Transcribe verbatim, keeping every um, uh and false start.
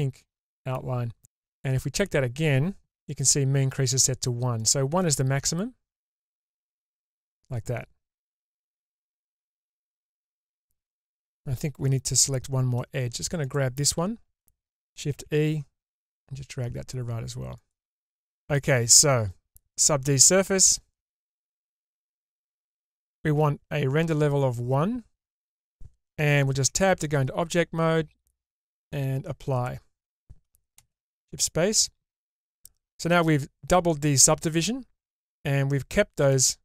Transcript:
pink outline. And if we check that again, you can see mean crease is set to one. So one is the maximum, like that. I think we need to select one more edge. Just going to grab this one, Shift E, and just drag that to the right as well. Okay, so sub D surface. We want a render level of one, and we'll just tab to go into object mode and apply. Shift space. So now we've doubled the subdivision, and we've kept those